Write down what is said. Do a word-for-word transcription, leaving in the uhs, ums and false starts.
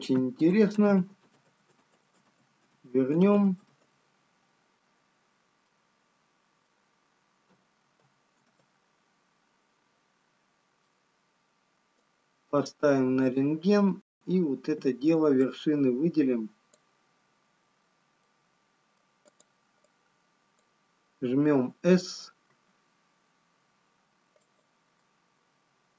Очень интересно. Вернем. Поставим на рентген. И вот это дело вершины выделим. Жмем S.